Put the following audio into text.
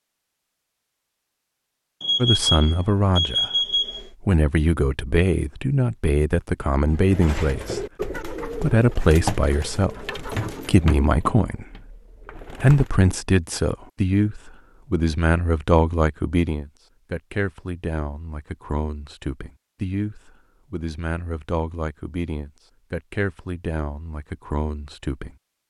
or the son of a Raja. Whenever you go to bathe, do not bathe at the common bathing place, but at a place by yourself. Give me my coin." And the prince did so. The youth, with his manner of dog-like obedience, got carefully down like a crone stooping. The youth, with his manner of dog-like obedience, got carefully down like a crone stooping.